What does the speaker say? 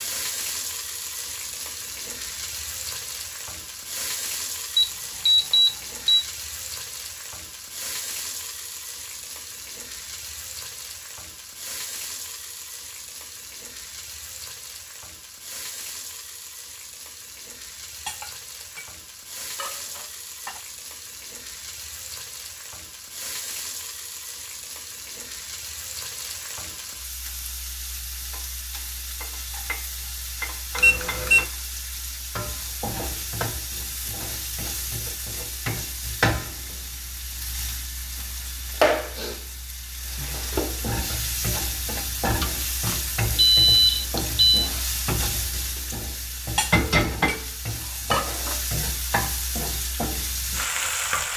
(no speech)